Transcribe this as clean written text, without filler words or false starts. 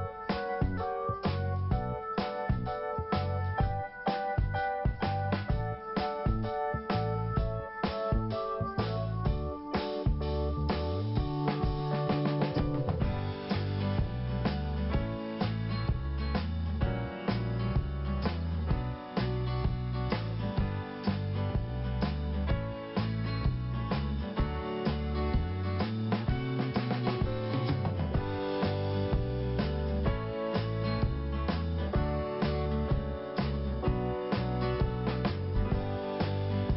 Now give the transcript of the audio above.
(no speech)